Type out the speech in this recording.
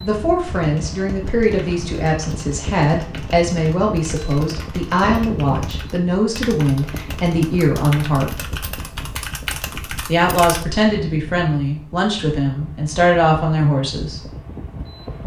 The four friends during the period of these two absences had, as may well be supposed, the eye on the watch, the nose to the wind, and the ear on the harp. The outlaws pretended to be friendly, lunched with him, and started off on their horses.